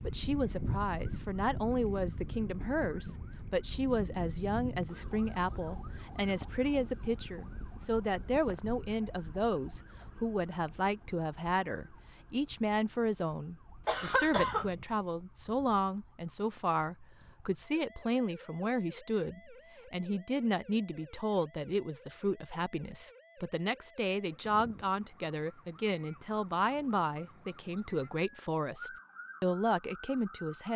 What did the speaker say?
But she was surprised, for not only was the kingdom hers, but she was as young as a spring apple, and as pretty as a picture, so that there was no end of those who would have liked to have had her, each man for his own. The servant, who had travelled so long and so far, could see it plainly from where he stood, and he did not need to be told that it was the fruit of happiness. But the next day they jogged on together again until by and by they came to a great forest. Ill luck, it came into his head